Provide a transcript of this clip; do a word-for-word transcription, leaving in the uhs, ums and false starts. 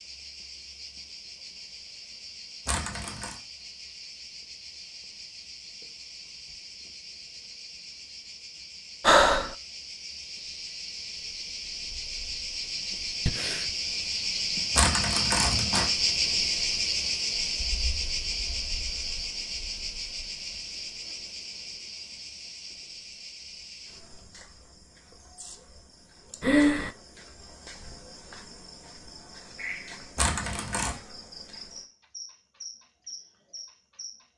(no speech)